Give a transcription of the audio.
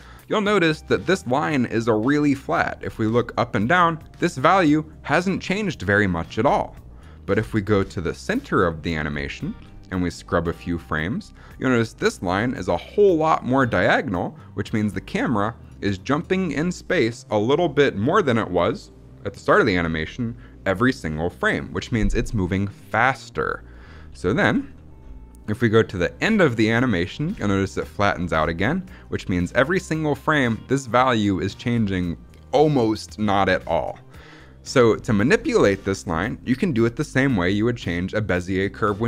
You'll notice that this line is a really flat. If we look up and down, this value hasn't changed very much at all. But if we go to the center of the animation and we scrub a few frames, you'll notice this line is a whole lot more diagonal, which means the camera is jumping in space a little bit more than it was at the start of the animation every single frame, which means it's moving faster. So then, if we go to the end of the animation, you'll notice it flattens out again, which means every single frame, this value is changing almost not at all. So to manipulate this line, you can do it the same way you would change a Bezier curve